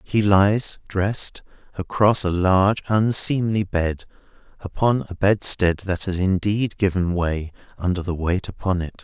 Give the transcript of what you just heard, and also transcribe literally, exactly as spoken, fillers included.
He lies, dressed, across a large, unseemly bed, upon a bedstead that has indeed given way under the weight upon it.